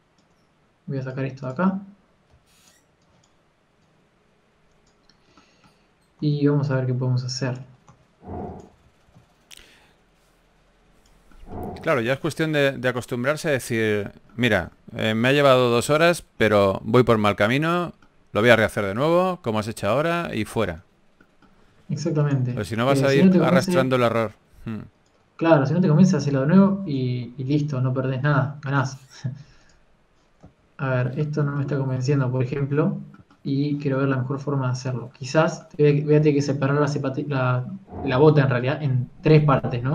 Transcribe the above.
Voy a sacar esto de acá. Y vamos a ver qué podemos hacer. Claro, ya es cuestión de acostumbrarse a decir, mira, me ha llevado 2 horas, pero voy por mal camino, lo voy a rehacer de nuevo, como has hecho ahora, y fuera. Exactamente. Pero si no vas a ir arrastrando el error. Claro, si no te convence, hacerlo de nuevo y listo, no perdés nada, ganás. A ver, esto no me está convenciendo, por ejemplo, y quiero ver la mejor forma de hacerlo. Quizás voy a tener que separar la bota en realidad en 3 partes, ¿no?